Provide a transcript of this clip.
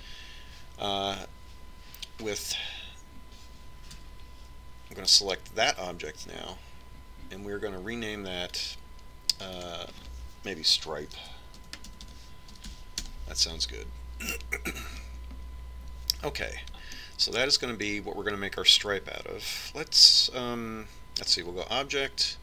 I'm going to select that object now, and we're going to rename that maybe stripe. That sounds good. Okay, so that is going to be what we're going to make our stripe out of. Let's see, we'll go object,